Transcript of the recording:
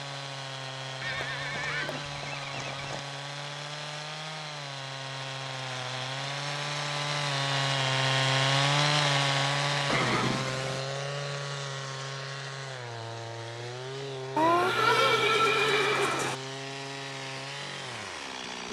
(no speech)